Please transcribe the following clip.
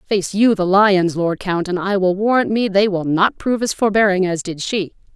Face you the lions, Lord Count, and I will warrant me they will not prove as forbearing as did she.